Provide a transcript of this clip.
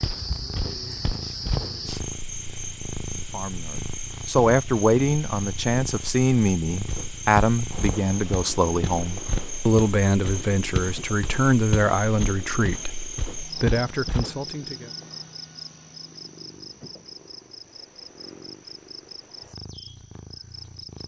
Farmyard. So after waiting on the chance of seeing Mimi, Adam began to go slowly home. A little band of adventurers to return to their island retreat, but after consulting together...